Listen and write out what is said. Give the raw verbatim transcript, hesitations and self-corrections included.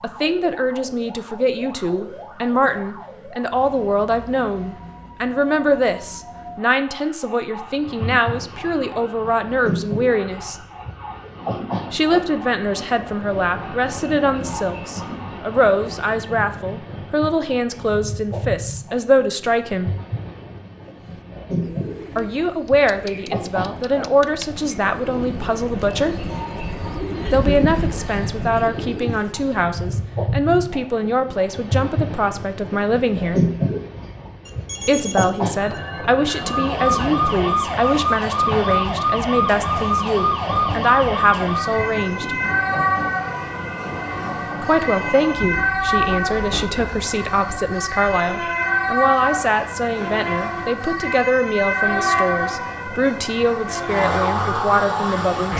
a thing that urges me to forget you two, and Martin, and all the world I've known. And remember this, nine-tenths of what you're thinking now is purely overwrought nerves and weariness." She lifted Ventnor's head from her lap, rested it on the silks, arose, eyes wrathful, her little hands closed in fists, as though to strike him. "Are you aware, Lady Isabel, that an order such as that would only puzzle the butcher? There'll be enough expense without our keeping on two houses, and most people in your place would jump at the prospect of my living here." "Isabel," he said, "I wish it to be as you please. I wish matters to be arranged as may best please you, and I will have them so arranged." "Quite well, thank you," she answered as she took her seat opposite Miss Carlyle, and while I sat studying Ventnor, they put together a meal from the stores, brewed tea over the spirit lamp with water from the bubbling